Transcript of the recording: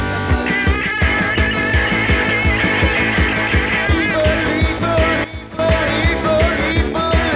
(no speech)